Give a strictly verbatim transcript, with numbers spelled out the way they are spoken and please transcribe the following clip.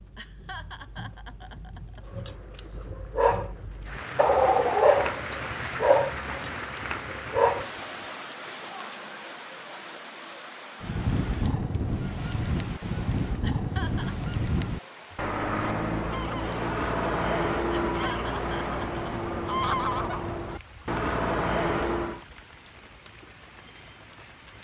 (no speech)